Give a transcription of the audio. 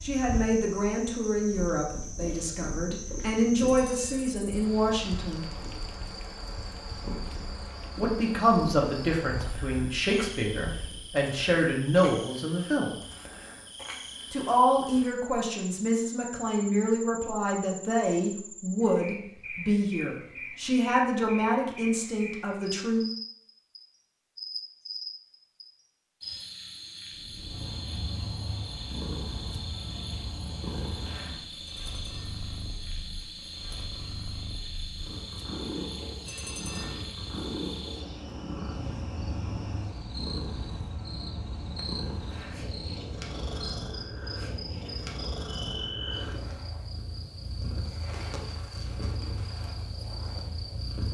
She had made the grand tour in Europe, they discovered, and enjoyed the season in Washington. What becomes of the difference between Shakespeare and Sheridan Knowles in the film? To all eager questions, Mrs. McLean merely replied that they would be here. She had the dramatic instinct of the true.